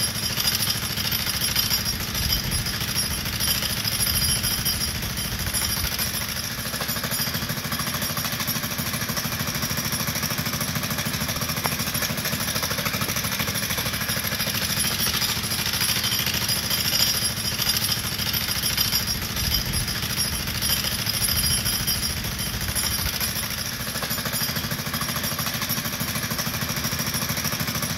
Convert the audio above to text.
(no speech)